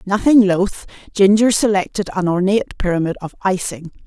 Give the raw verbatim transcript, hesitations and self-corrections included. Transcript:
Nothing loath, Ginger selected an ornate pyramid of icing.